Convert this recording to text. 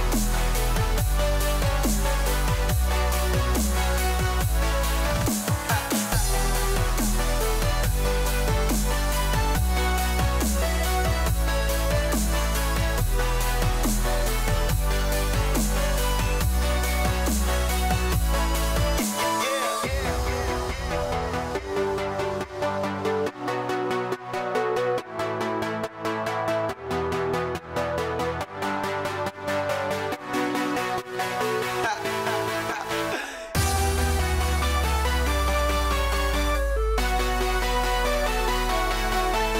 (no speech)